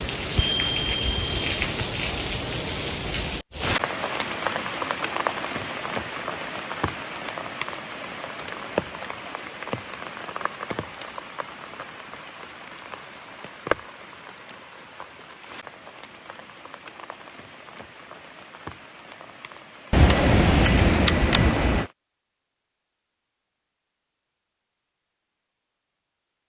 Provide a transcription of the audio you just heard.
(no speech)